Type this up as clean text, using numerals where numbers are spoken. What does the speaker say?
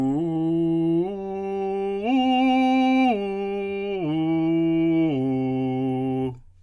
(no speech)